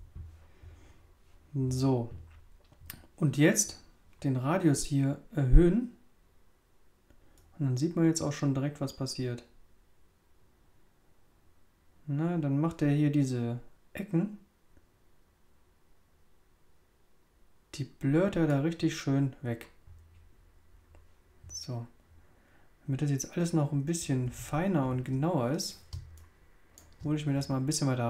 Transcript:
So, und jetzt den Radius hier erhöhen. Und dann sieht man jetzt auch schon direkt, was passiert. Na, dann macht er hier diese Ecken. Die blurrt er da richtig schön weg. So. Damit das jetzt alles noch ein bisschen feiner und genauer ist, hole ich mir das mal ein bisschen weiter